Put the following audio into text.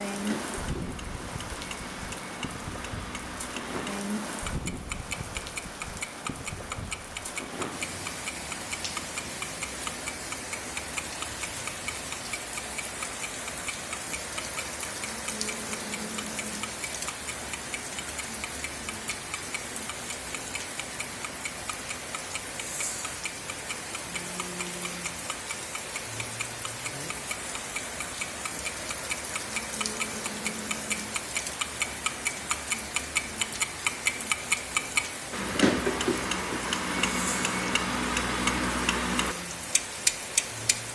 (no speech)